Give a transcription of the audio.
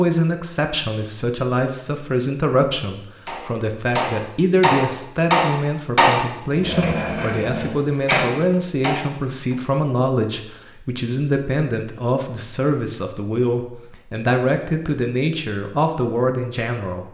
is an exception if such a life suffers interruption from the fact that either the aesthetic demand for contemplation or the ethical demand for renunciation proceed from a knowledge which is independent of the service of the will and directed to the nature of the world in general.